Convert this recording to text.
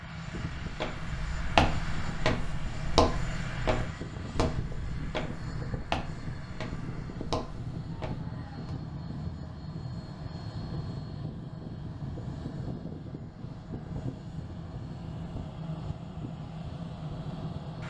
(no speech)